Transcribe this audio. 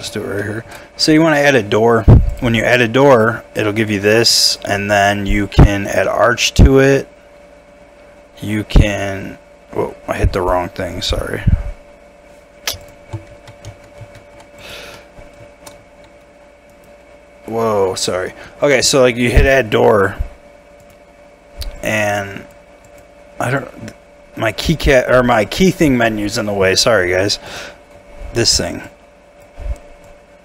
Let's do it right here. So you want to add a door. When you add a door, it'll give you this, and then you can add arch to it. You can, whoa, I hit the wrong thing, sorry. Whoa, sorry. Okay, so like you hit add door, and my key thing menu's in the way. Sorry guys. This thing.